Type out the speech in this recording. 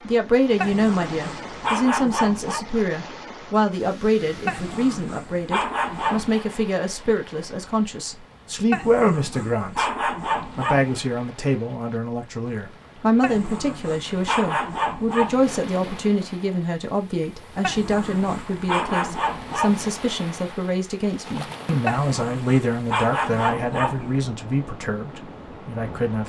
The upbraider, you know, my dear, is in some sense a superior, while the upbraided, if with reason upbraided, must make a figure as spiritless as conscious. Sleep well, Mr. Grant. My bag was here on the table under an electrolier. My mother in particular, she was sure, would rejoice at the opportunity given her to obviate, as she doubted not would be the case, some suspicions that were raised against me. Now, as I lay there in the dark, that I had every reason to be perturbed, yet I could not